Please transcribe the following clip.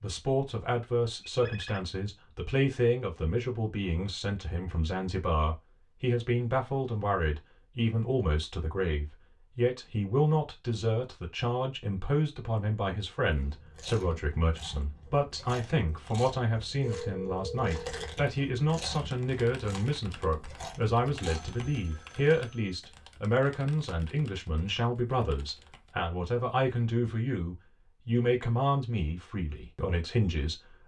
the sport of adverse circumstances, the plaything of the miserable beings sent to him from Zanzibar. He has been baffled and worried, even almost to the grave. Yet he will not desert the charge imposed upon him by his friend, Sir Roderick Murchison. But I think, from what I have seen of him last night, that he is not such a niggard and misanthrope as I was led to believe. Here, at least, Americans and Englishmen shall be brothers, and whatever I can do for you, you may command me freely. On its hinges,